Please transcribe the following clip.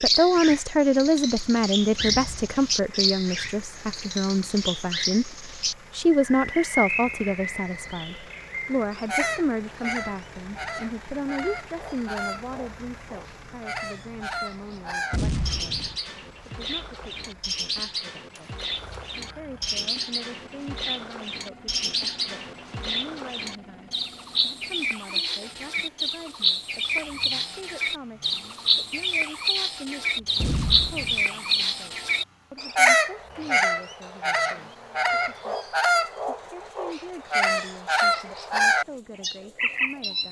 But though honest hearted Elizabeth Madden did her best to comfort her young mistress after her own simple fashion, she was not herself altogether satisfied. Laura had just emerged from her bathroom and had put on a loose dressing gown of water blue silk prior to the grand ceremonial of the wedding day, which was not to take place until after that day. She was very pale, and there were strange dark lines about which she accidentally, and a new light in her eyes. She had come to Mother's place not with her bridesmaids, according to that favorite comic that young ladies so often miss these days, so very often say. It had been so smoothly with her little face, such as that. She scarcely endured Calamity and so good a grace as she might have done.